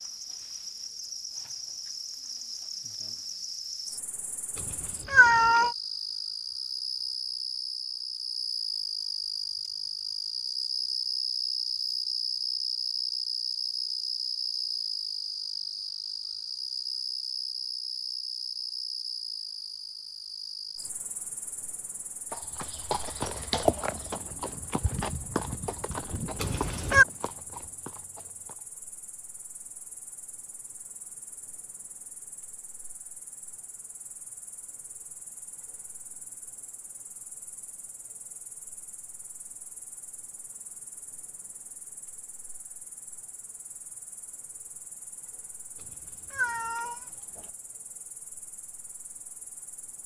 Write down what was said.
(no speech)